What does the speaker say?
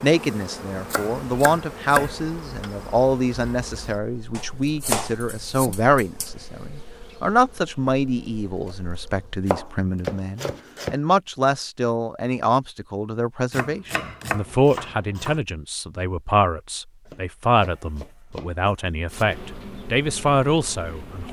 Nakedness, therefore, the want of houses and of all these unnecessaries which we consider as so very necessary, are not such mighty evils in respect to these primitive men, and much less still any obstacle to their preservation. The fort had intelligence that they were pirates. They fired at them, but without any effect. Davis fired also, and